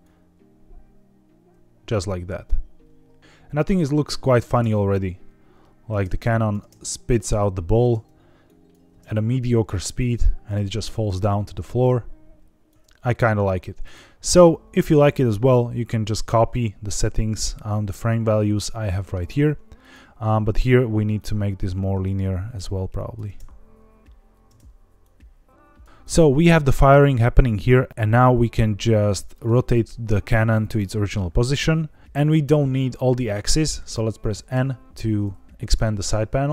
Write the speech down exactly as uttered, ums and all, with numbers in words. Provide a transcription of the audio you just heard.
Just like that. And I think it looks quite funny already. Like the cannon spits out the ball at a mediocre speed and it just falls down to the floor. I kind of like it. So if you like it as well, you can just copy the settings on the frame values I have right here. Um, but here we need to make this more linear as well, probably. So we have the firing happening here, and now we can just rotate the cannon to its original position, and we don't need all the axes. So let's press N to expand the side panel.